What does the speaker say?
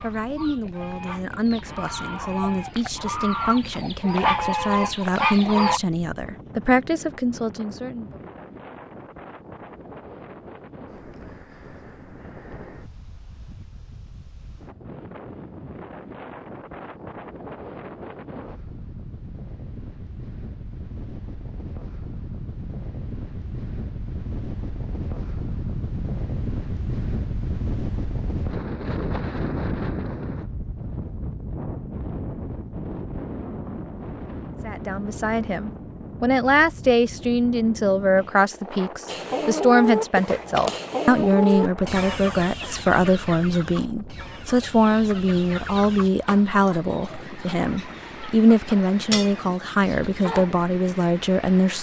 Variety in the world is an unmixed blessing so long as each distinct function can be exercised without hindrance to any other. The practice of consulting certain books. Sat down beside him. When at last day streamed in silver across the peaks, the storm had spent itself, without yearning or pathetic regrets for other forms of being. Such forms of being would all be unpalatable to him, even if conventionally called higher because their body was larger and their